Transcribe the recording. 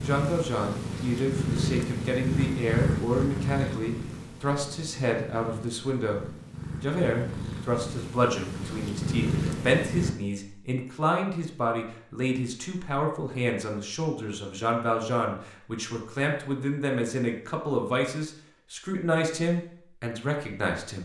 Jean Valjean, either for the sake of getting the air or mechanically, thrust his head out of this window. Javert thrust his bludgeon between his teeth, bent his knees, inclined his body, laid his two powerful hands on the shoulders of Jean Valjean, which were clamped within them as in a couple of vices, scrutinized him, and recognized him.